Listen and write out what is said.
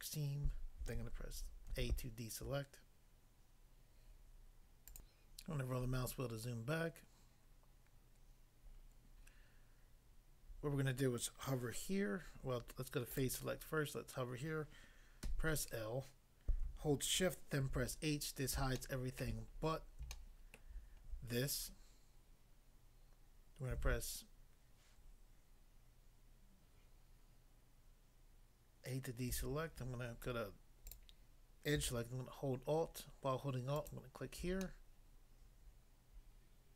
Steam. Then I'm going to press A to deselect. I'm going to roll the mouse wheel to zoom back. What we're going to do is hover here. Well, let's go to phase select first. Let's hover here. Press L. Hold shift, then press H. This hides everything but this. We're going to press A to deselect. I'm going to go to edge select. I'm going to hold Alt. While holding Alt, I'm going to click here.